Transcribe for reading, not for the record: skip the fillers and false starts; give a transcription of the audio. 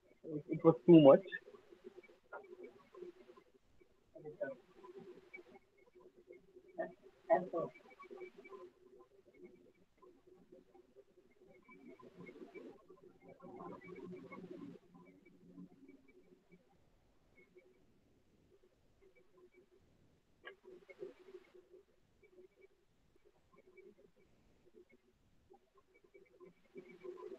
It was too much.